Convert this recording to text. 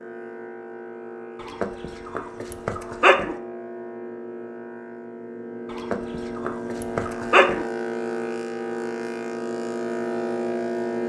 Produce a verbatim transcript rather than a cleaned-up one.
(no speech)